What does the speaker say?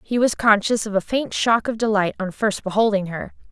He was conscious of a faint shock of delight on first beholding her,